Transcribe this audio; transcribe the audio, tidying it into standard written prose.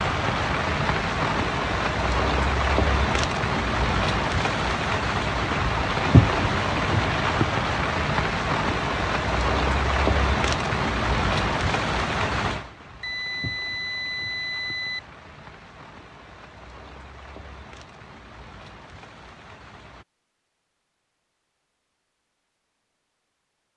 (no speech)